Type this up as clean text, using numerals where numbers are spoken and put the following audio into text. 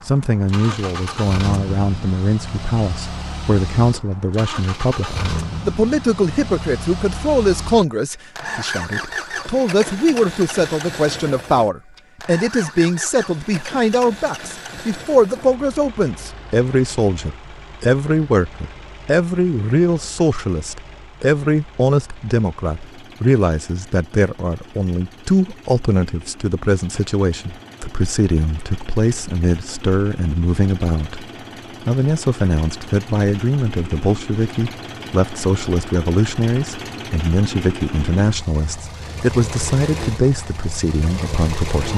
Something unusual was going on around the Mariinsky Palace, where the Council of the Russian Republic was. The political hypocrites who control this Congress, he shouted, told us we were to settle the question of power. And it is being settled behind our backs, before the Congress opens. Every soldier, every worker, every real socialist, every honest Democrat realizes that there are only two alternatives to the present situation. The Presidium took place amid stir and moving about. Avanessov announced that by agreement of the Bolsheviki, left socialist revolutionaries, and Mensheviki internationalists, it was decided to base the Presidium upon proportional